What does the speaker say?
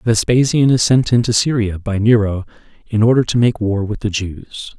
Vespasian is sent into Syria by Nero in order to make war with the Jews.